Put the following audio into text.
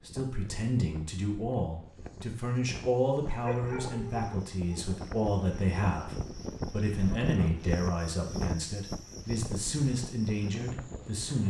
still pretending to do all, to furnish all the powers and faculties with all that they have. But if an enemy dare rise up against it, it is the soonest endangered, the soonest